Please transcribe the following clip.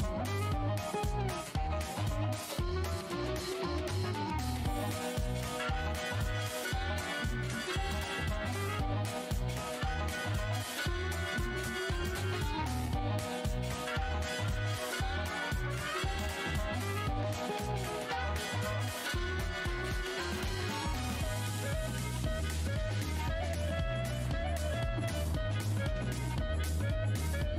(no speech)